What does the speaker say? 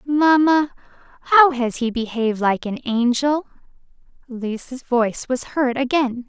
Mama, how has he behaved like an angel?" Lisa's voice was heard again.